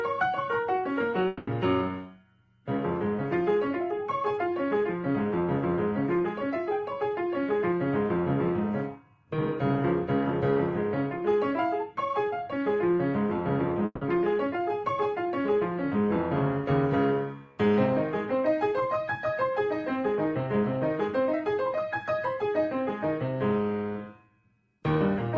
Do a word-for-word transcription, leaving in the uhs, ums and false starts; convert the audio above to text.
(no speech)